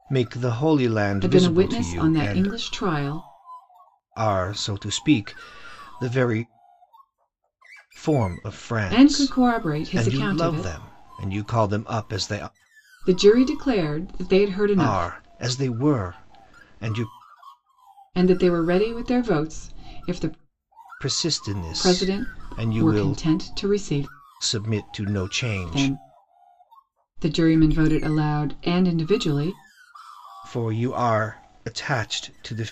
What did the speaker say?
make the Holy Land visible to you. I've been a witness on that English trial. Are, so to speak, the very form of France. And could corroborate his account of it. And you love them, and you call them up as they are. The jury declared that they had heard enough. Are, as they were, and you... And that they were ready with their votes if the persist in this, President and you were content to receive. Submit to no change. Then the jurymen voted aloud and individually. For you are attached to the